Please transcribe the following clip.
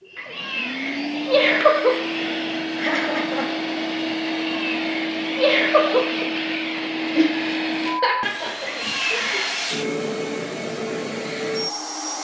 (no speech)